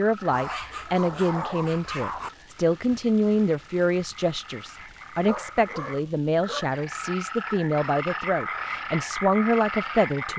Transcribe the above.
of light and again came into it, still continuing their furious gestures. Unexpectedly, the male shadow seized the female by the throat and swung her like a feather to